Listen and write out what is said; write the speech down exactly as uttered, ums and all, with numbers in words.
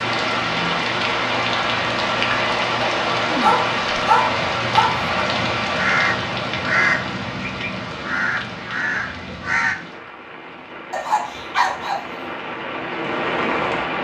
(no speech)